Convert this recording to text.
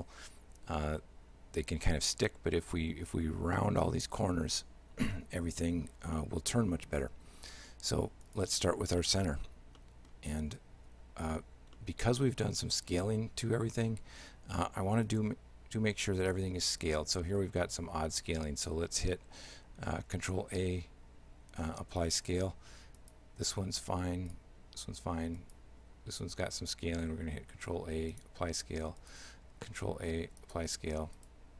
they can kind of stick, but if we round all these corners, everything will turn much better. So let's start with our center. And because we've done some scaling to everything, I want to make sure that everything is scaled. So here we've got some odd scaling. So let's hit Control A, apply scale. This one's fine. This one's fine. This one's got some scaling. We're going to hit Control A, apply scale. Control A, apply scale.